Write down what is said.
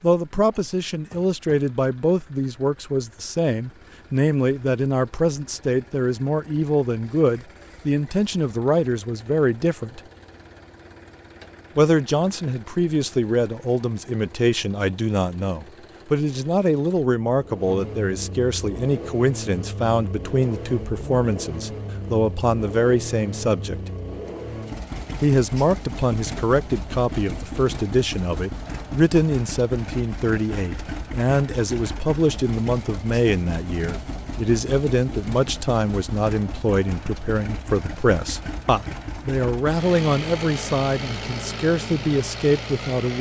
Though the proposition illustrated by both these works was the same, namely, that in our present state there is more evil than good, the intention of the writers was very different. Whether Johnson had previously read Oldham's Imitation I do not know, but it is not a little remarkable that there is scarcely any coincidence found between the two performances, though upon the very same subject. He has marked upon his corrected copy of the first edition of it, written in 1738, and as it was published in the month of May in that year, it is evident that much time was not employed in preparing for the press. They are rattling on every side and can scarcely be escaped without a